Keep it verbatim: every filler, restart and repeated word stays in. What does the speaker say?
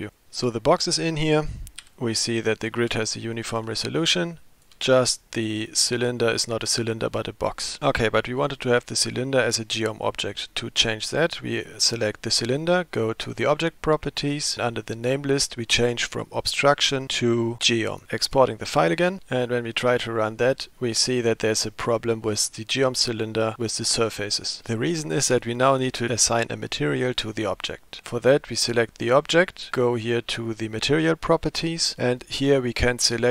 So the box is in here. We see that the grid has a uniform resolution. Just the cylinder is not a cylinder but a box. Okay, but we wanted to have the cylinder as a geom object. To change that, we select the cylinder, go to the object properties. Under the name list, we change from obstruction to geom. Exporting the file again, and when we try to run that, we see that there's a problem with the geom cylinder with the surfaces. The reason is that we now need to assign a material to the object. For that, we select the object, go here to the material properties, and here we can select